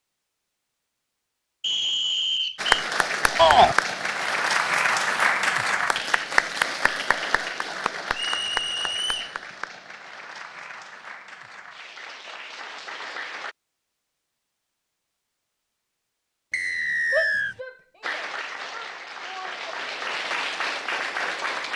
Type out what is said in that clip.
(no speech)